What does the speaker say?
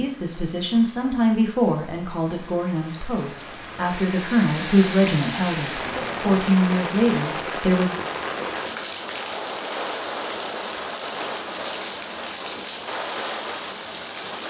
used this position some time before and called it Gorham's Post, after the colonel whose regiment held it. 14 years later, there was